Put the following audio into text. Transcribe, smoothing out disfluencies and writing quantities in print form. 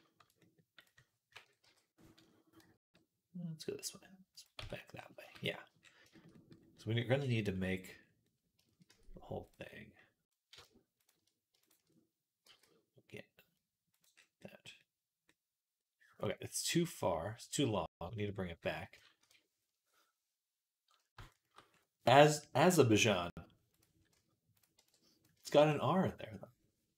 Let's go this way. Let's back that way. Yeah. So we're going to need to make the whole thing. Get that. Okay, it's too far. It's too long. We need to bring it back. Azerbaijan. It's got an R in there, though.